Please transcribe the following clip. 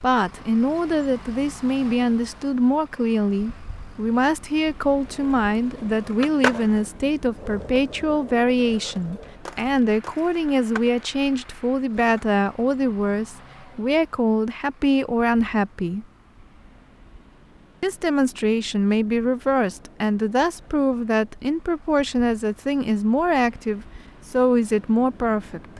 But in order that this may be understood more clearly, we must here call to mind that we live in a state of perpetual variation, and according as we are changed for the better or the worse, we are called happy or unhappy. This demonstration may be reversed and thus prove that in proportion as a thing is more active, so is it more perfect.